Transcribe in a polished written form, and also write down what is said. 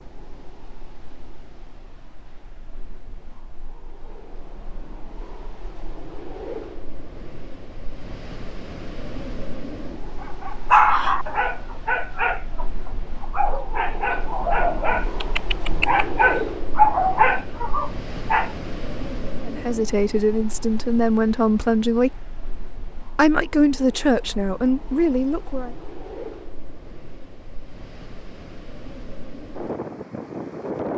and hesitated an instant and then went on plungingly. I might go into the church now, and really look where I...